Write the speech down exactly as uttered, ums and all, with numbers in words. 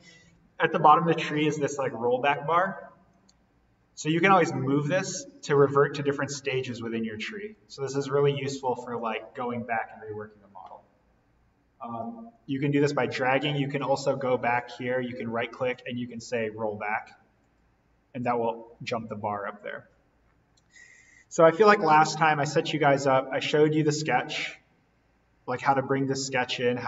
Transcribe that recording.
At the bottom of the tree is this like rollback bar. So you can always move this to revert to different stages within your tree. So this is really useful for like going back and reworking the model. Um, you can do this by dragging. You can also go back here. You can right click and you can say roll back. And that will jump the bar up there. So I feel like last time I set you guys up, I showed you the sketch, like how to bring this sketch in,